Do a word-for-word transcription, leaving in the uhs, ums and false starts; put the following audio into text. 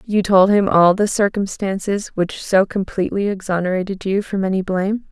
You told him all the circumstances which so completely exonerated you from any blame?